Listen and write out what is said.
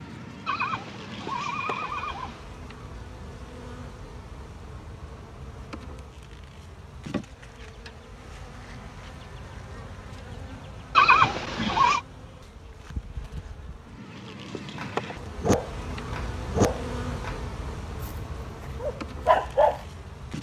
(no speech)